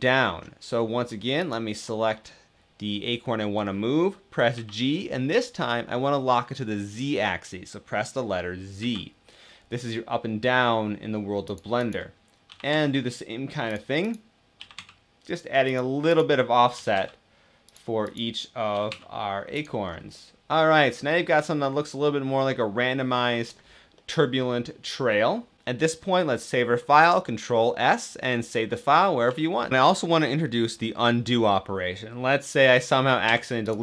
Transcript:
down. So once again, let me select the acorn I want to move, press G, and this time I want to lock it to the Z axis, so press the letter Z. This is your up and down in the world of Blender. And do the same kind of thing, just adding a little bit of offset for each of our acorns. Alright, so now you've got something that looks a little bit more like a randomized turbulent trail. At this point, let's save our file, Control S, and save the file wherever you want. And I also want to introduce the undo operation. Let's say I somehow accidentally